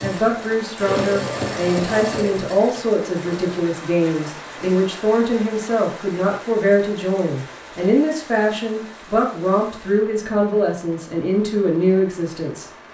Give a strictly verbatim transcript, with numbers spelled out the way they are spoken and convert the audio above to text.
As Buck grew stronger, they enticed him into all sorts of ridiculous games, in which Thornton himself could not forbear to join, and in this fashion Buck romped through his convalescence and into a new existence.